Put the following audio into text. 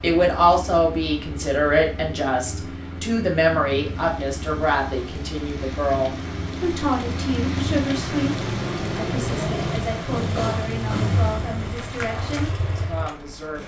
It would also be considerate and just to the memory of Mr. Bradley," continued the girl. "Who taught it to you, Sugar Sweet?" I persisted, as I poured water in on the cloth under his direction. "From Sir